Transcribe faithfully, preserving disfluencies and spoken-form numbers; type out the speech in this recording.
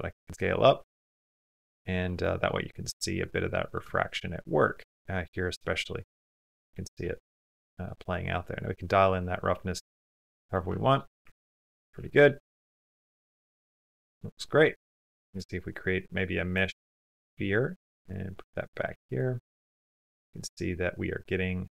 but I can scale up, and uh, that way you can see a bit of that refraction at work uh, here, especially. You can see it uh, playing out there. Now we can dial in that roughness however we want. Pretty good. Looks great. Let's see if we create maybe a mesh sphere and put that back here. You can see that we are getting